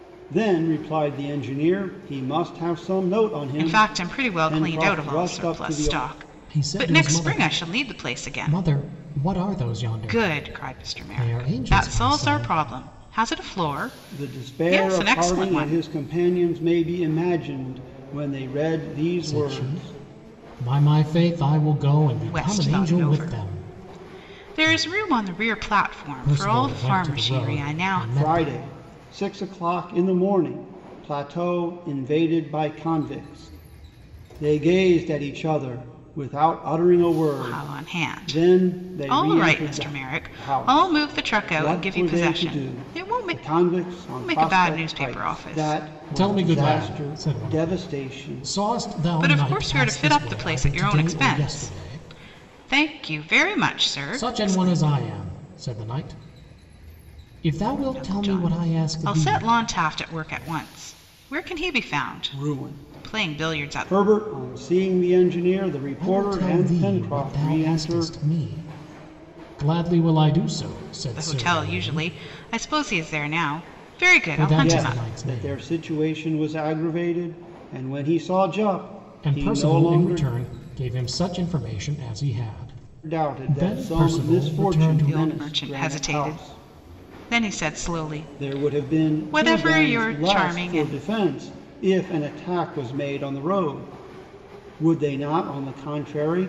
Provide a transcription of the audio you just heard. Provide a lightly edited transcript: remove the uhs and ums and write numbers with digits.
Then, replied the engineer, he must have some note on him. In fact, I'm pretty well cleaned out of all surplus stock. He said but next spring I shall need the place again. Mother, what are those yonder? Good, cried Mr. Merrick. That solves our problem. Has it a floor? The despair of Harding and his companions may be imagined when they read these words. By my faith, I will go and become an angel with them. There is room on the rear platform for all the farm machinery I now have. Friday, 6 o'clock in the morning, plateau invaded by convicts. They gazed at each other without uttering a word. Pile on hand. Then they all right, Mr. Merrick. I'll move the truck out and give you possession. It won't make a bad newspaper office. Tell me goodbye, said one. Devastation. Sawest thou but of course you are to fit up the place at your own expense. Thank you very much, sir. Such an one as I am, said the knight. If thou wilt tell me what I ask of thee. I'll set Lon Taft at work at once. Where can he be found? Ruined. Playing billiards at Herbert, on seeing the engineer, the reporter, and Pencroft re-enter. Gladly will I do so, said the hotel, usually. I suppose he is there now. Very good, I'll hunt him up. That their situation was aggravated, and when he saw Jup, he no longer in return gave him such information as he had. Doubted that some misfortune the old merchant hesitated. Then he said slowly, there would have been whatever your charming for defense if an attack was made on the road. Would they not, on the contrary,